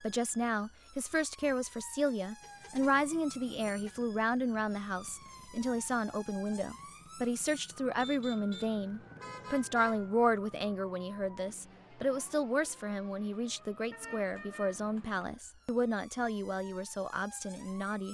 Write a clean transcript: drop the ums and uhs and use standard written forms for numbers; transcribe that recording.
But just now, his first care was for Celia, and rising into the air, he flew round and round the house until he saw an open window. But he searched through every room in vain. Prince Darling roared with anger when he heard this, but it was still worse for him when he reached the great square before his own palace. He would not tell you while you were so obstinate and naughty.